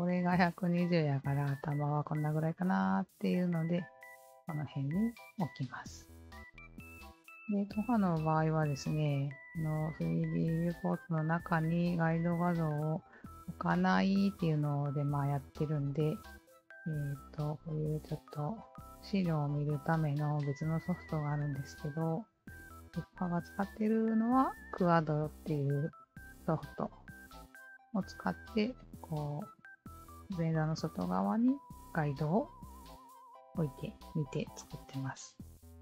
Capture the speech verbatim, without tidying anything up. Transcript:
これがひゃくにじゅうやから頭はこんなぐらいかなっていうので、この辺に置きます。で、トカの場合はですね、この スリーディー ビューポートの中にガイド画像を置かないっていうので、まあやってるんで、えっと、こういうちょっと資料を見るための別のソフトがあるんですけど、僕が使ってるのはクアドっていうソフトを使って、こう、ブレンダーの外側にガイドを置いてみて作ってます。